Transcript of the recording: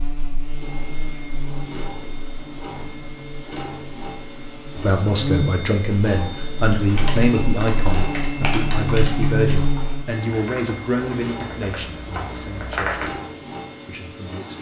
About Moscow by drunken men under the name of the icon of the Iversky Virgin, and you will raise a groan of indignation from the same church reading from the